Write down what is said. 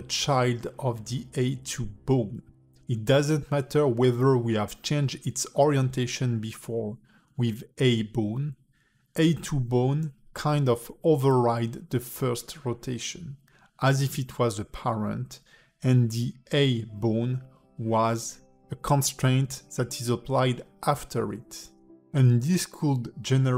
child of the A2 bone. It doesn't matter whether we have changed its orientation before with A bone. A2 bone kind of override the first rotation, as if it was a parent, and the A bone was a constraint that is applied after it. And this could generate